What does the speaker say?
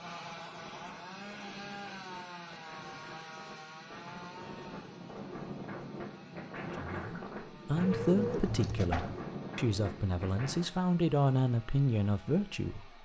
And the particular virtues of benevolence is founded on an opinion of virtue